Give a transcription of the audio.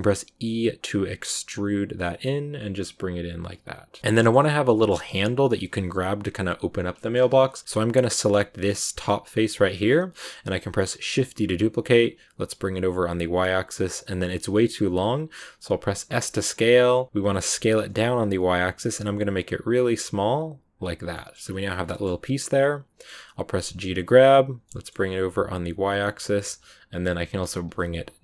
Press E to extrude that in and just bring it in like that. And then I want to have a little handle that you can grab to kind of open up the mailbox. So I'm going to select this top face right here, and I can press Shift D to duplicate. Let's bring it over on the Y-axis, and then it's way too long. So I'll press S to scale. We want to scale it down on the Y-axis, and I'm going to make it really small like that. So we now have that little piece there. I'll press G to grab. Let's bring it over on the Y-axis, and then I can also bring it